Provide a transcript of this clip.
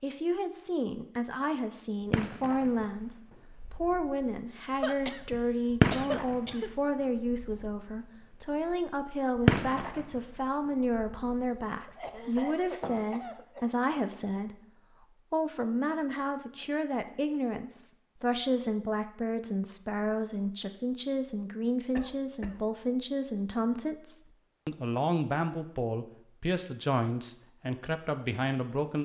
If you had seen, as I have seen in foreign lands, poor women, haggard, dirty, grown old before their youth was over, toiling uphill with baskets of foul manure upon their backs, you would have said, as I have said, "Oh, for Madam How to cure that ignorance!" Thrushes and blackbirds and sparrows and chaffinches and greenfinches and bullfinches and tomtits. A long bamboo pole pierced the joints and crept up behind a broken